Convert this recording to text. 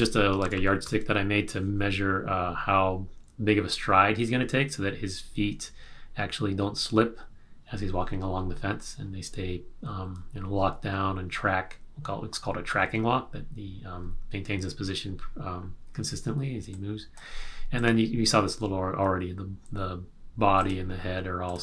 just like a yardstick that I made to measure how big of a stride he's going to take so that his feet actually don't slip as he's walking along the fence, and they stay locked down and track. It's called a tracking walk, that he maintains his position consistently as he moves. And then you saw this little already, the body and the head are all